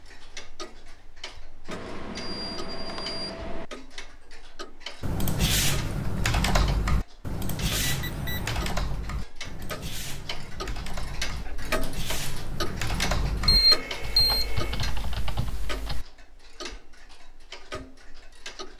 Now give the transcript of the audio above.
(no speech)